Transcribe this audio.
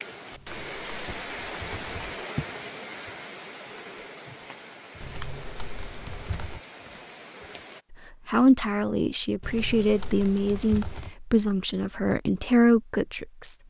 How entirely she appreciated the amazing presumption of her interrogatrix.